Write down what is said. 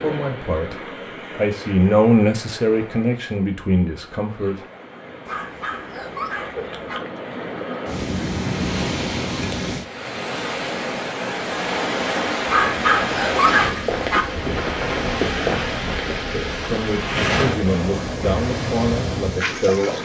For my part, I see no necessary connection between discomfort from which the clergyman looks down upon us like a sparrow